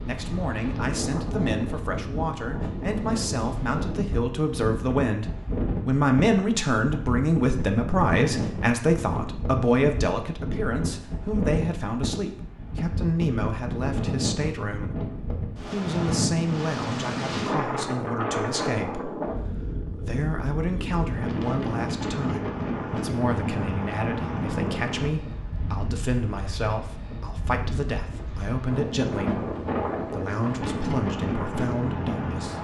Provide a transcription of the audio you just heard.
Next morning I sent the men for fresh water, and myself mounted the hill to observe the wind. When my men returned, bringing with them a prize, as they thought, a boy of delicate appearance, whom they had found asleep, Captain Nemo had left his stateroom. He was in the same lounge I had to cross in order to escape. There I would encounter him one last time. What's more, the Canadian added, if they catch me, I'll defend myself. I'll fight to the death. I opened it gently. The lounge was plunged in profound darkness.